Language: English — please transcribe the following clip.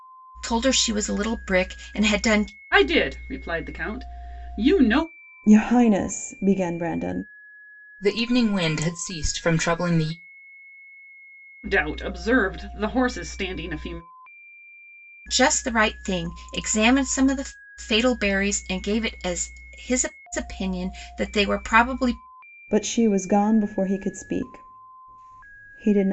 told her she was a little brick and had done... I did, replied the Count. You know... Your Highness, began Brandon. The evening wind had ceased from troubling the... doubt observed the horses standing a few... just the right thing, examined some of the fatal berries, and gave it as his opinion that they were probably... But she was gone before he could speak. He did